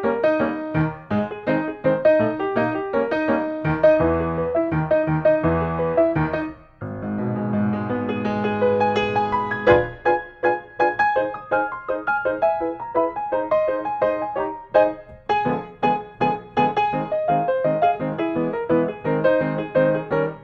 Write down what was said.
(no speech)